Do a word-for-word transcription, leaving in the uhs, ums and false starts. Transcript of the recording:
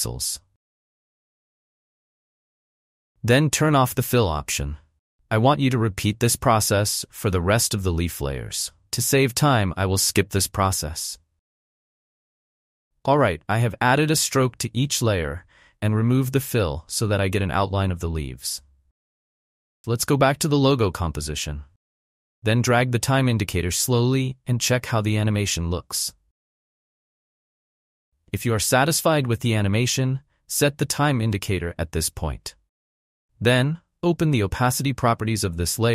pixels. Then turn off the fill option. I want you to repeat this process for the rest of the leaf layers. To save time, I will skip this process. Alright, I have added a stroke to each layer and removed the fill so that I get an outline of the leaves. Let's go back to the logo composition. Then drag the time indicator slowly and check how the animation looks. If you are satisfied with the animation, set the time indicator at this point. Then, open the opacity properties of this layer